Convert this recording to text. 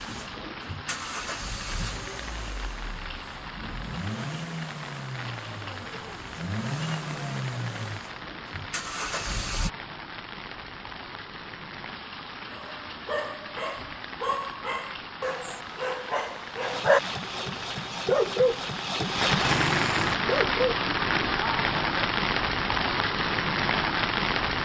(no speech)